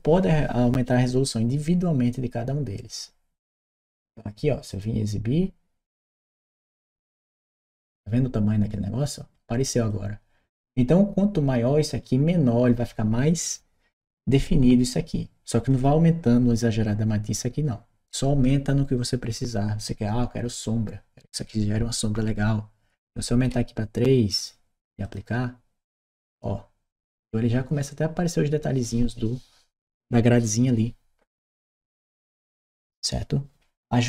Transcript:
pode aumentar a resolução individualmente de cada um deles. Então aqui, ó, se eu vim exibir, tá vendo o tamanho daquele negócio? Apareceu agora. Então, quanto maior isso aqui, menor, ele vai ficar mais definido isso aqui. Só que não vai aumentando exageradamente isso aqui, não. Só aumenta no que você precisar. Você quer, eu quero sombra. Quero que isso aqui gere uma sombra legal. Então, se eu aumentar aqui para 3 e aplicar, ó, então ele já começa até a aparecer os detalhezinhos da gradezinha ali. Certo?